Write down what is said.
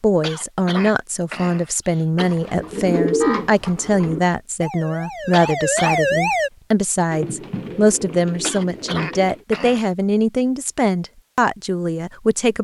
Boys are not so fond of spending money at fairs, I can tell you that, said Nora, rather decidedly. And besides, most of them are so much in debt that they haven't anything to spend. Aunt Julia would take a